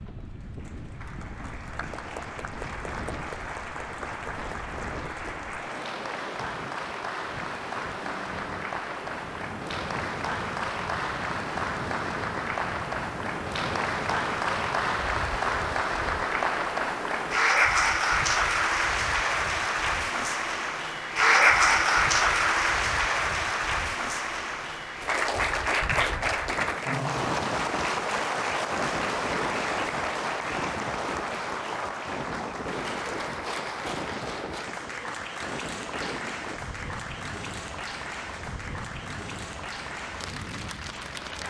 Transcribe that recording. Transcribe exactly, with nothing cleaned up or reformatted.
(no speech)